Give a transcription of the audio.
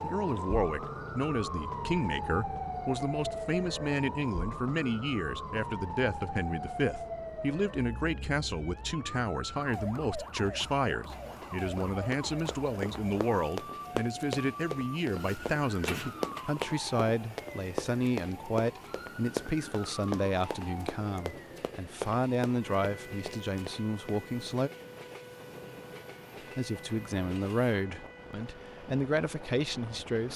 Earl of Warwick, known as the Kingmaker, was the most famous man in England for many years after the death of Henry V. He lived in a great castle with 2 towers higher than most church spires. It is one of the handsomest dwellings in the world and is visited every year by thousands of people. Countryside lay sunny and quiet in its peaceful Sunday afternoon calm, and far down the drive Mr. Jameson was walking slowly, as if to examine the road, and the gratification he strove